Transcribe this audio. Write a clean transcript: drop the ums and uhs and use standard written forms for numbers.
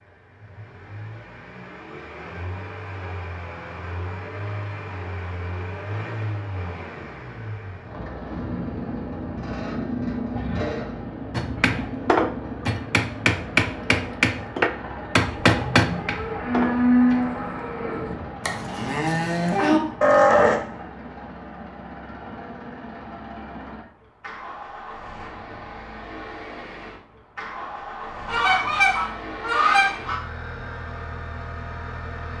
(no speech)